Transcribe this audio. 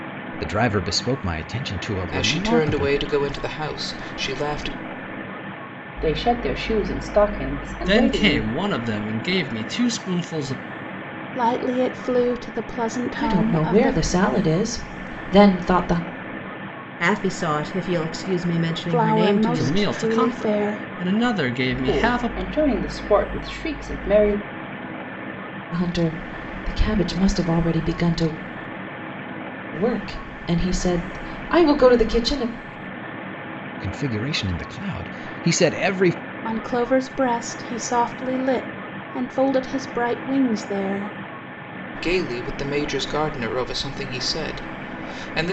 The driver bespoke my attention to a As she turned away to go into the house, she laughed. They shed their shoes and stockings, and then came one of them and gave me 2 spoonfuls of... Lightly it flew to the pleasant home. I don't know where the salad is. Then thought the... Affy saw it, if you'll excuse me mentioning her name to you. A meal to comfort, and another gave me half a... Enjoying the sport with shrieks of merry... Hunter, the cabbage must have already begun to work, and he said, I will go to the kitchen and... Configuration in the cloud. He said every... On Clover's breast he softly lit, and folded his bright wings there. Gaily with the Major's gardener over something he said, and